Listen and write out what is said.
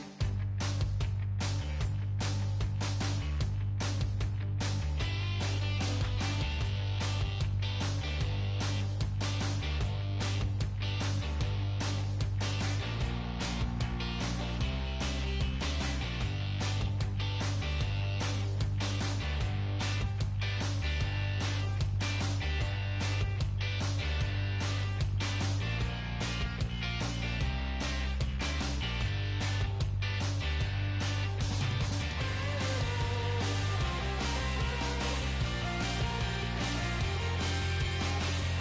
(no speech)